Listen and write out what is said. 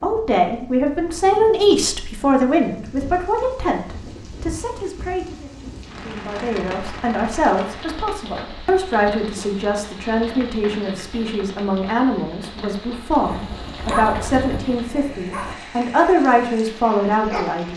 All day we have been sailing east before the wind, with but one intent, to set as great a distance between Barbados and ourselves as possible. The first writer to suggest the transmutation of species among animals was Buffon, about 1750, and other writers followed out the idea.